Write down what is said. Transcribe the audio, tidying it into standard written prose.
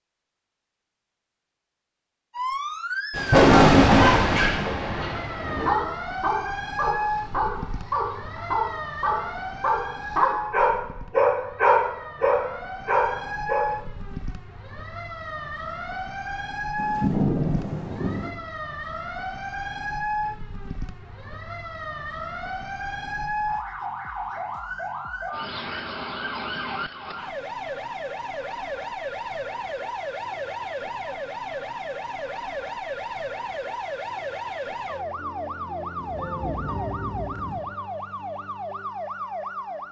(no speech)